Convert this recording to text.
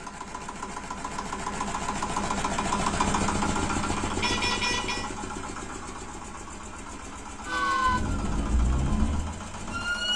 (no speech)